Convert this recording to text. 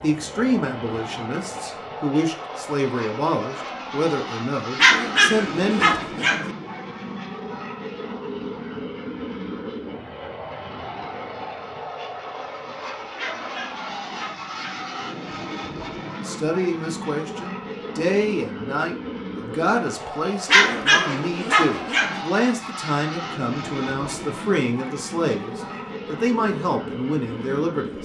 The extreme abolitionists, who wished slavery abolished, whether or no, sent men studying this question day and night. God has placed it on me too. At last the time had come to announce the freeing of the slaves, that they might help in winning their liberties.